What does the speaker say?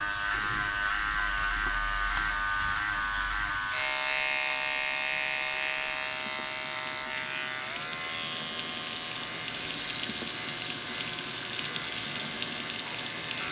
(no speech)